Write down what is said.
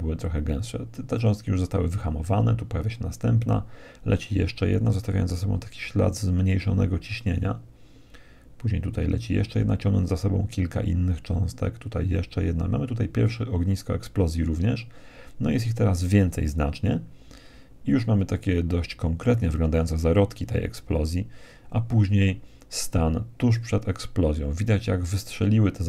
były trochę gęstsze. Te cząstki już zostały wyhamowane, tu pojawia się następna, leci jeszcze jedna, zostawiając za sobą taki ślad zmniejszonego ciśnienia. Później tutaj leci jeszcze jedna, ciągnąc za sobą kilka innych cząstek, tutaj jeszcze jedna. Mamy tutaj pierwsze ognisko eksplozji również, no jest ich teraz więcej znacznie i już mamy takie dość konkretnie wyglądające zarodki tej eksplozji, a później stan tuż przed eksplozją. Widać, jak wystrzeliły te